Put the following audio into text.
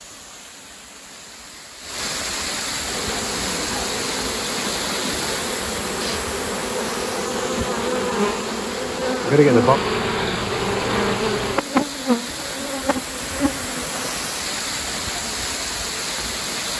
Gotta get in the box.